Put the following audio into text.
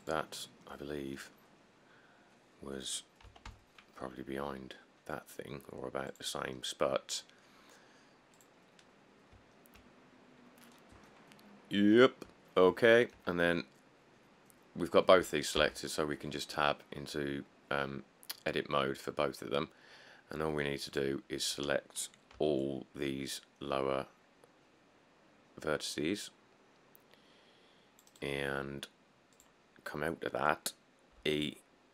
that, I believe, was probably behind that thing, or about the same, but yep, okay. And then we've got both these selected, so we can just tab into edit mode for both of them, and all we need to do is select all these lower vertices and come out of that,